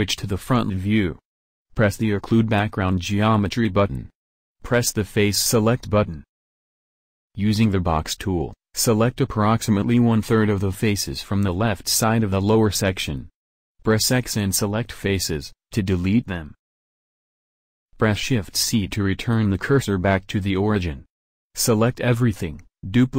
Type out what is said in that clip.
Switch to the front view. Press the Occlude Background Geometry button. Press the Face Select button. Using the Box tool, select approximately 1/3 of the faces from the left side of the lower section. Press X and select faces, to delete them. Press Shift-C to return the cursor back to the origin. Select everything, duplicate